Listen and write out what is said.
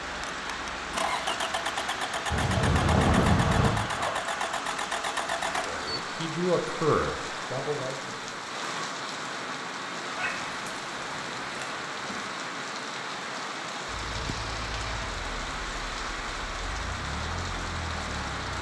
He drew a curve. Double right.